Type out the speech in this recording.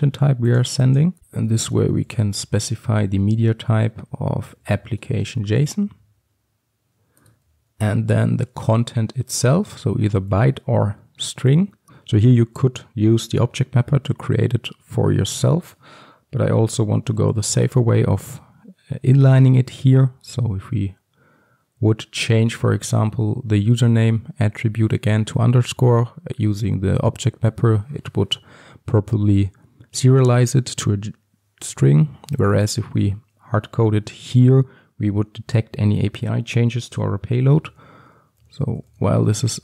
type we are sending. And this way we can specify the media type of application JSON. And then the content itself, so either byte or string. So here you could use the object mapper to create it for yourself. But I also want to go the safer way of inlining it here. So if we would change, for example, the username attribute again to underscore using the object mapper, it would properly serialize it to a string. Whereas if we hard code it here, we would detect any API changes to our payload. So while this is